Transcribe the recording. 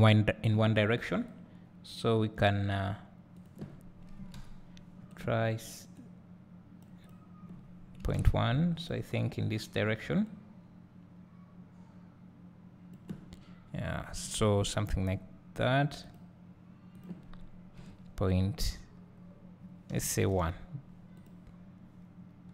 in one direction. So we can try 0.1. So I think in this direction. Yeah, so something like that. Let's say 1.